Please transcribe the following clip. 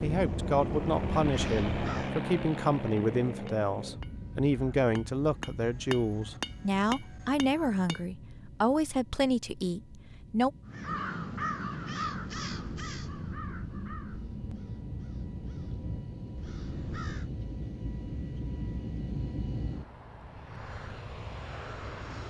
He hoped God would not punish him for keeping company with infidels, and even going to look at their jewels. Now, I never hungry. Always had plenty to eat. Nope.